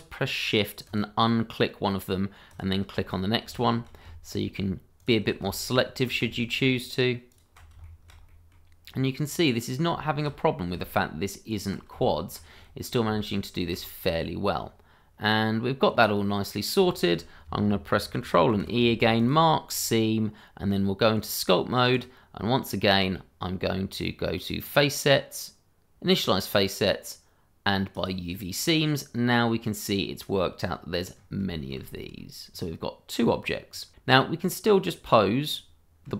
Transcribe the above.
press Shift and unclick one of them and then click on the next one. So you can be a bit more selective should you choose to. And you can see this is not having a problem with the fact that this isn't quads. It's still managing to do this fairly well. And we've got that all nicely sorted. I'm going to press Ctrl and E again, mark, seam, and then we'll go into sculpt mode. And once again, I'm going to go to face sets, initialize face sets, and by UV seams. Now we can see it's worked out that there's many of these. So we've got 2 objects. Now we can still just pose the